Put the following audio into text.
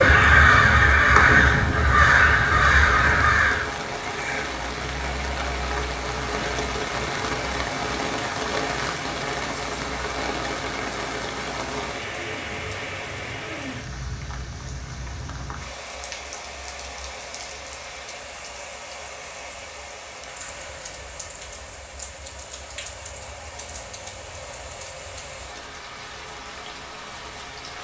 (no speech)